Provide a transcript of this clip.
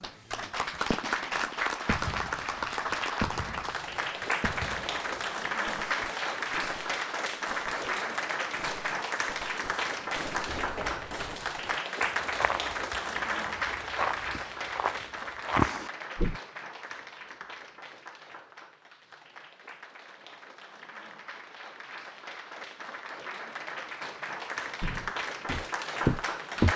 (no speech)